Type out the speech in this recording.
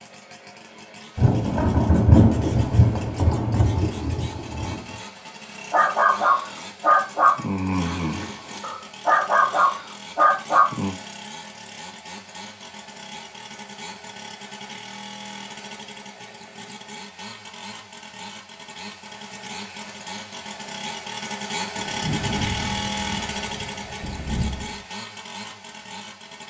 (no speech)